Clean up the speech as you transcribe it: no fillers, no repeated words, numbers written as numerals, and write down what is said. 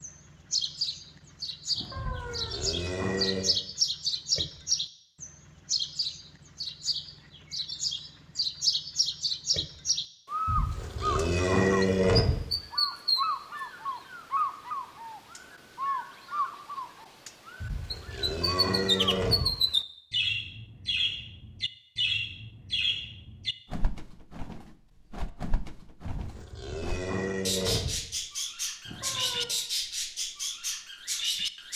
(no speech)